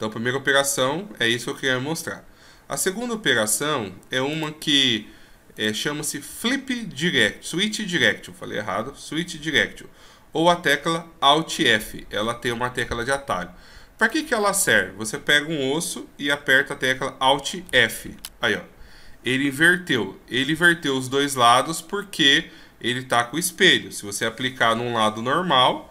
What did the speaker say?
Então, a primeira operação é isso que eu queria mostrar. A segunda operação é uma que chama-se Flip Direct, Switch Direction, falei errado, Switch Direction, ou a tecla Alt F, ela tem uma tecla de atalho. Para que ela serve? Você pega um osso e aperta a tecla Alt F, aí ó, ele inverteu os dois lados porque ele está com o espelho. Se você aplicar num lado normal,